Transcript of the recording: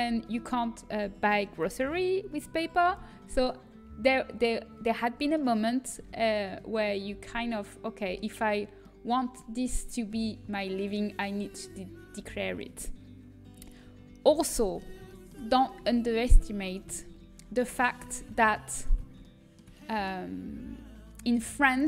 and you can't buy grocery with paper. So there had been a moment where you kind of, okay, if I want this to be my living, I need to declare it. Also, don't underestimate the fact that in France,